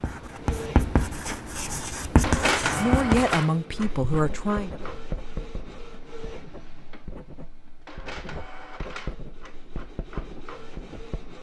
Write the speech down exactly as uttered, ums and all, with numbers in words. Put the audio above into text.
Nor yet among people who are trying.